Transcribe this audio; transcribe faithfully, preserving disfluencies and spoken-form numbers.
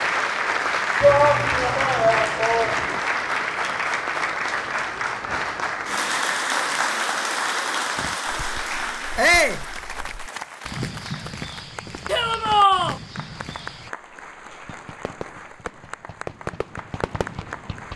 Hey! Kill them all!